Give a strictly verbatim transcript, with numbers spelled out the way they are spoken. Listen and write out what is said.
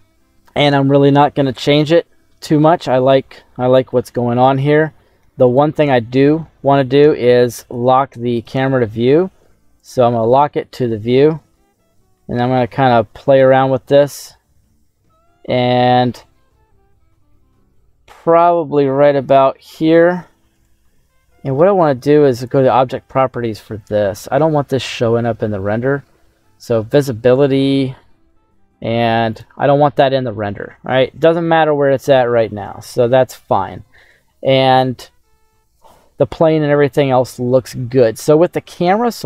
and I'm really not going to change it too much. I like I like what's going on here. The one thing I do want to do is lock the camera to view. So I'm going to lock it to the view, and I'm going to kind of play around with this, and probably right about here. And what I want to do is go to object properties for this. I don't want this showing up in the render. So visibility, and I don't want that in the render, right? Doesn't matter where it's at right now, so that's fine. And the plane and everything else looks good. So with the camera, so